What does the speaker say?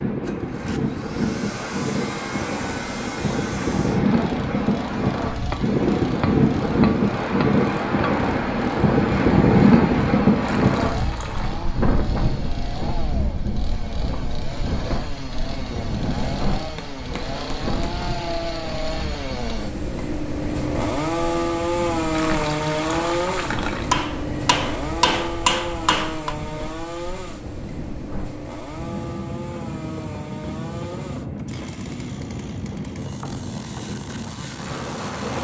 (no speech)